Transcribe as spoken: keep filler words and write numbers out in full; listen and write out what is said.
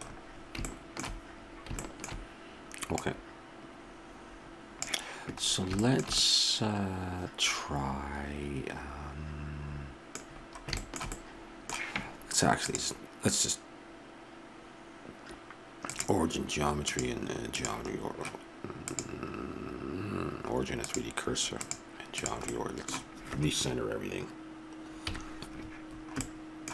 Okay. So let's uh, try. Um, let's actually let's just origin geometry and uh, geometry order. Mm, origin is three D cursor and geometry order. Let's recenter everything.